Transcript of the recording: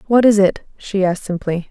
What is it? She asked simply.